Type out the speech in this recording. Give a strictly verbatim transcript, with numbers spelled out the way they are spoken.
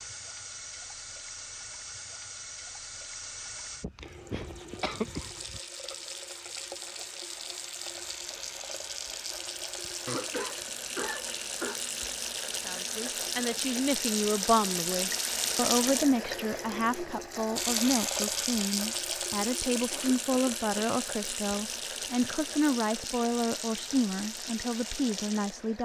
And that she's missing you abominably. Pour over the mixture a half cupful of milk or cream. Add a tablespoonful of butter or Crisco and cook in a rice boiler or steamer until the peas are nicely done.